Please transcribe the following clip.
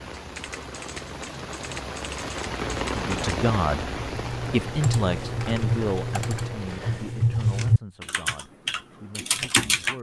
To God, if intellect and will appertain to the eternal essence of God, we must take His word